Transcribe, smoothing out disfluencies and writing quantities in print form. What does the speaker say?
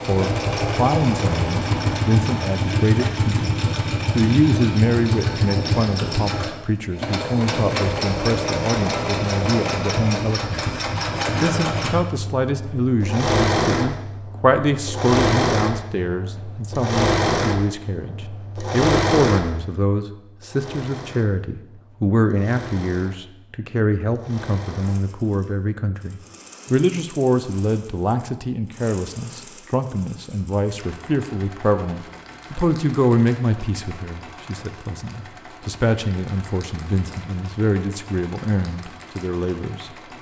or fine tone, Vincent adds grated humor. He used his merry wit to make fun of the pompous preachers whose only thought was to impress their audience with an idea of their own eloquence. Vincent, without the slightest illusion of mystery, quietly escorted him downstairs and saw him to his carriage. They were the forerunners of those Sisters of Charity who were in after years to carry help and comfort among the poor of every country. Religious wars had led to laxity and carelessness. Drunkenness and vice were fearfully prevalent. "Suppose you go and make my peace with her," she said pleasantly, dispatching the unfortunate Vincent on this very disagreeable errand to their labors.